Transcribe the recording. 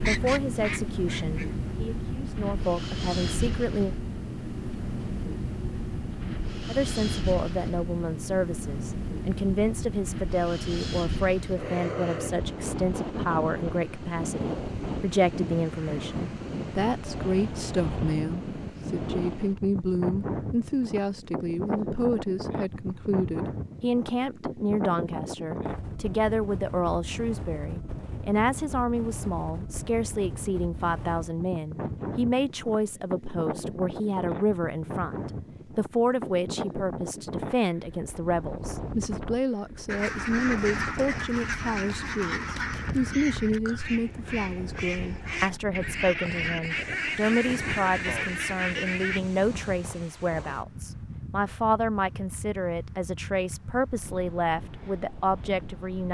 Before his execution, he accused Norfolk of having secretly whether sensible of that nobleman's services, and convinced of his fidelity or afraid to offend one of such extensive power and great capacity, rejected the information. "That's great stuff, ma'am," said J. Pinkney Bloom, enthusiastically when the poetess had concluded. He encamped near Doncaster, together with the Earl of Shrewsbury, and as his army was small, scarcely exceeding 5,000 men, he made choice of a post where he had a river in front, the ford of which he purposed to defend against the rebels. "Mrs. Blaylock, sir, is one of those fortunate flower spirits whose mission it is to make the flowers grow." Master had spoken to him. Dermody's pride was concerned in leaving no trace of his whereabouts. My father might consider it as a trace purposely left with the object of reuniting